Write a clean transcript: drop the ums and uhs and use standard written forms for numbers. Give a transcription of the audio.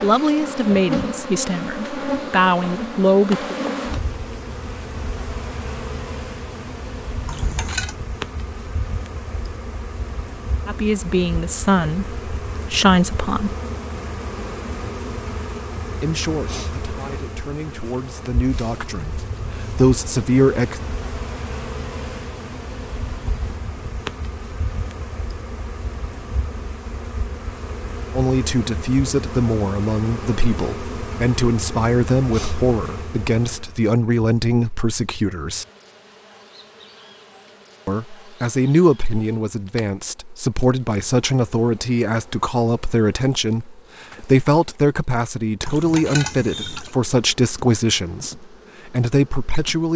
"Loveliest of maidens," he stammered, bowing low before her. "Happiest being the sun shines upon." In short, a tide turning towards the new doctrine. Those severe only to diffuse it the more among the people, and to inspire them with horror against the unrelenting persecutors. As a new opinion was advanced, supported by such an authority as to call up their attention, they felt their capacity totally unfitted for such disquisitions, and they perpetually